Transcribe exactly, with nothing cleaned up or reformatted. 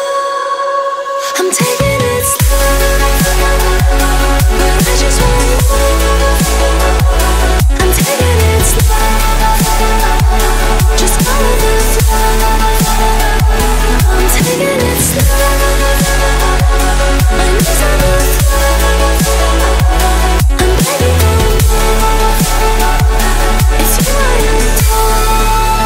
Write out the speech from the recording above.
I'm taking it slow, but I just want more. I'm taking it slow, just go with the flow. I'm taking it slow, my knees on the floor. I'm begging for more. It's you I adore.